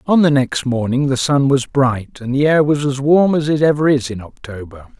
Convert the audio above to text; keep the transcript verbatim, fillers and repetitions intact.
On the next morning the sun was bright and the air was as warm as it ever is in October.